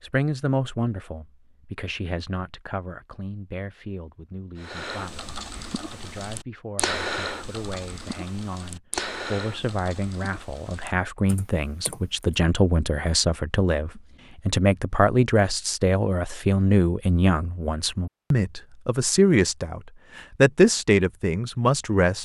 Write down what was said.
Spring is the most wonderful, because she has not to cover a clean, bare field with new leaves and flowers, but to drive before her and put away the hanging-on, over-surviving raffle of half-green things which the gentle winter has suffered to live, and to make the partly dressed stale earth feel new and young once more. Of a serious doubt that this state of things must rest